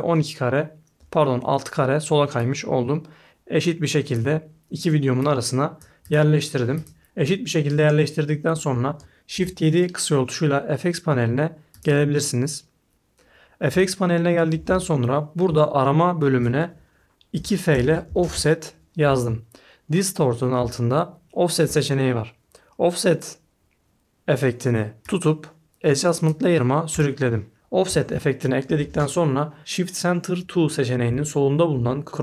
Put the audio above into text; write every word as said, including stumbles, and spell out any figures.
on iki kare pardon altı kare sola kaymış oldum. Eşit bir şekilde iki videomun arasına yerleştirdim. Eşit bir şekilde yerleştirdikten sonra Shift yedi kısa yol tuşuyla F X paneline gelebilirsiniz. F X paneline geldikten sonra burada arama bölümüne iki F ile offset yazdım. Distort'un altında offset seçeneği var. Offset efektini tutup adjustment layer'ıma sürükledim. Offset efektini ekledikten sonra Shift Center to seçeneğinin solunda bulunan